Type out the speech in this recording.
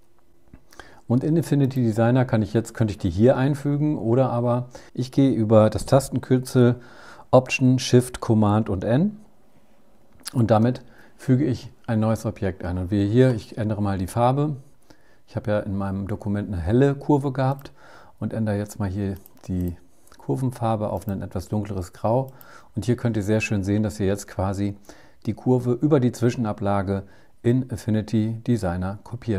Und in Affinity Designer könnte ich die hier einfügen, oder aber ich gehe über das Tastenkürzel Option, Shift, Command und N und damit füge ich ein neues Objekt ein. Und wie hier, ich ändere mal die Farbe. Ich habe ja in meinem Dokument eine helle Kurve gehabt und ändere jetzt mal hier die Kurvenfarbe auf ein etwas dunkleres Grau. Und hier könnt ihr sehr schön sehen, dass ihr jetzt quasi die Kurve über die Zwischenablage in Affinity Designer kopiert.